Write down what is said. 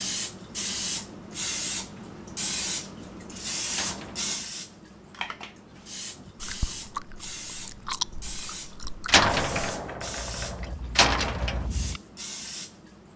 (no speech)